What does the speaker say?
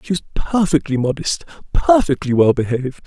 He was perfectly modest, perfectly well behaved.